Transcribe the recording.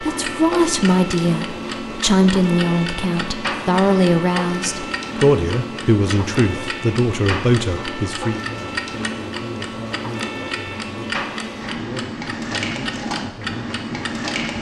"That's right, my dear," chimed in the old Count, thoroughly aroused. Claudia, who was in truth the daughter of Bota, his free...